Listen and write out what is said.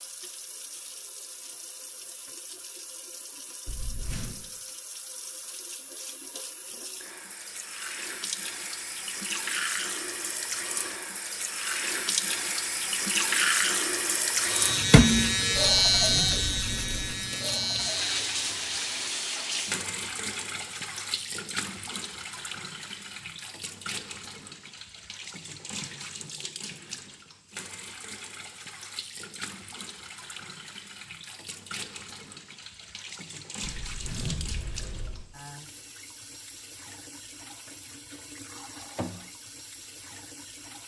(no speech)